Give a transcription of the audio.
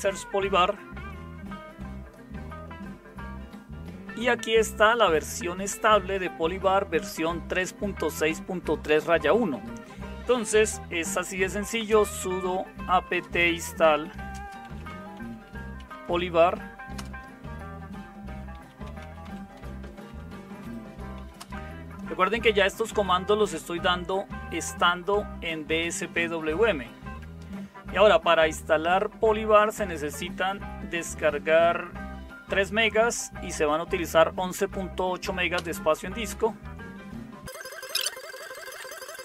Search Polybar. Y aquí está la versión estable de Polybar, versión 3.6.3/1. Entonces es así de sencillo: sudo apt install Polybar. Recuerden que ya estos comandos los estoy dando estando en BSPWM. Y ahora, para instalar Polybar se necesitan descargar 3 megas y se van a utilizar 11.8 megas de espacio en disco.